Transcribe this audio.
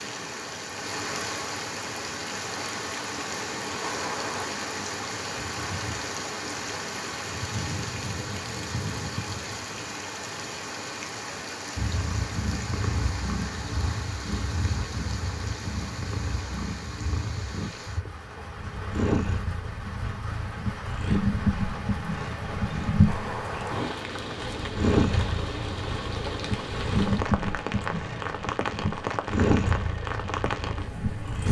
(no speech)